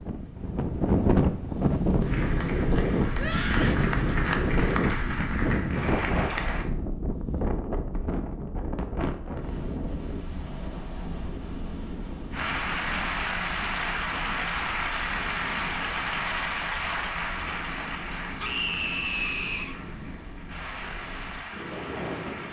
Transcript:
(no speech)